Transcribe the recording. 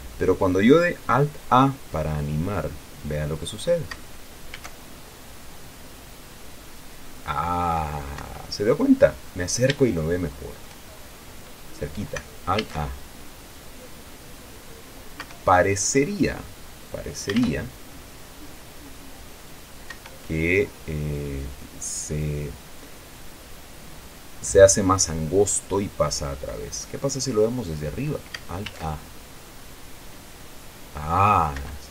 Pero cuando yo dé Alt A para animar, vean lo que sucede. Ah, ¿se dio cuenta? Me acerco y lo ve mejor. Cerquita, Alt A. Parecería que se hace más angosto y pasa a través. ¿Qué pasa si lo vemos desde arriba? Alt A. Ah,